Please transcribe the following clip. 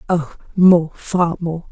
Oh, more, far more.